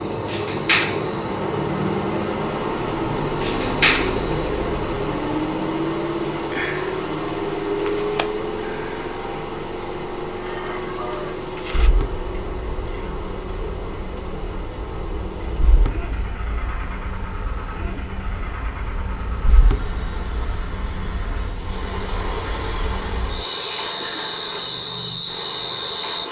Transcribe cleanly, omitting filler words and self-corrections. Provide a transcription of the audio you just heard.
(no speech)